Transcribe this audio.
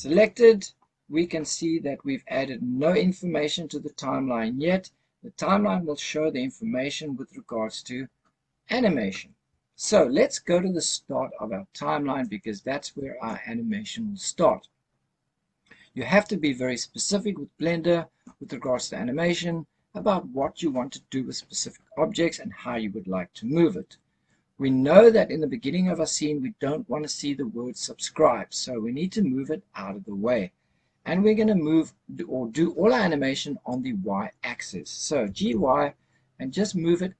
selected, we can see that we've added no information to the timeline yet. The timeline will show the information with regards to animation. So let's go to the start of our timeline because that's where our animation will start. You have to be very specific with Blender with regards to animation about what you want to do with specific objects and how you would like to move it. We know that in the beginning of our scene we don't want to see the word subscribe, so we need to move it out of the way. And we're going to move or do all our animation on the Y-axis. So GY, and just move it